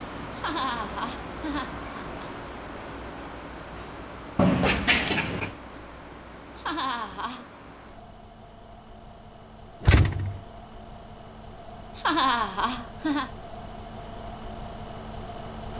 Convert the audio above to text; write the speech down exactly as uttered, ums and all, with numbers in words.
(no speech)